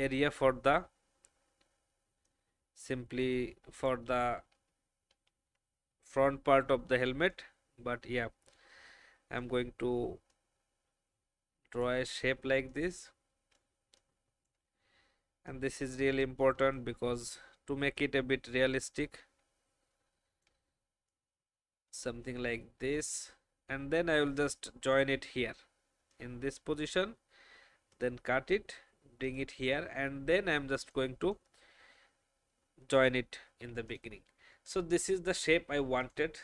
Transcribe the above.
area for the simply for the front part of the helmet, but yeah, I'm going to draw a shape like this. And this is really important because to make it a bit realistic, something like this, and then I will just join it here in this position, then cut it, bring it here, and then I'm just going to join it in the beginning. So this is the shape I wanted.